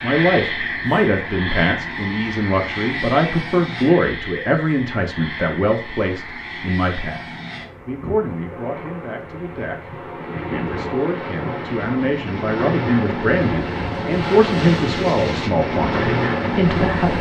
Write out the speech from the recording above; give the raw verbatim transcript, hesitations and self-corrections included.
My life might have been passed in ease and luxury, but I preferred glory to every enticement that wealth placed in my path. We accordingly brought him back to the deck, and restored him to animation by rubbing him with brandy and forcing him to swallow a small quantity. Into the hut.